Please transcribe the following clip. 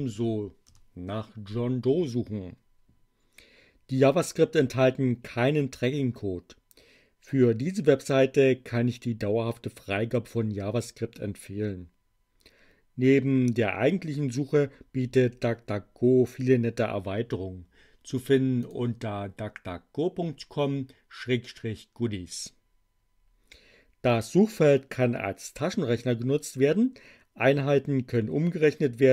So nach John Doe suchen. Die JavaScript enthalten keinen Tracking-Code. Für diese Webseite kann ich die dauerhafte Freigabe von JavaScript empfehlen. Neben der eigentlichen Suche bietet DuckDuckGo viele nette Erweiterungen, zu finden unter duckduckgo.com/goodies. Das Suchfeld kann als Taschenrechner genutzt werden, Einheiten können umgerechnet werden